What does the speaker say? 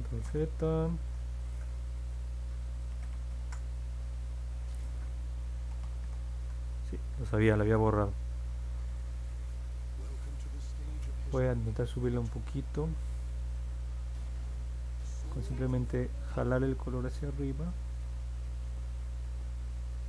Profeta. Sí, lo sabía, lo había borrado. Voy a intentar subirla un poquito. Con simplemente jalar el color hacia arriba.